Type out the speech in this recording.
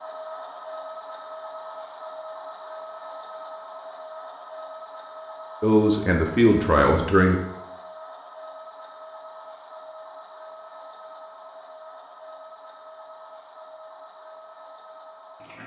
Those and the field trials during the